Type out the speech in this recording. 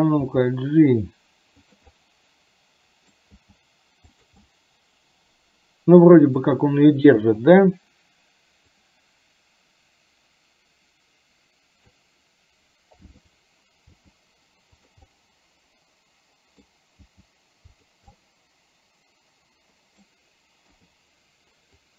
Comunque G ну вроде бы как он ее держит, да?